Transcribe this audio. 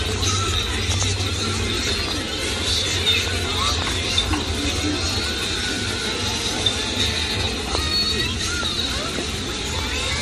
(no speech)